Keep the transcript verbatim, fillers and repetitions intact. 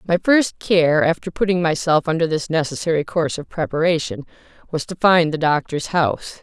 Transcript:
My first care, after putting myself under this necessary course of preparation, was to find the doctor's house.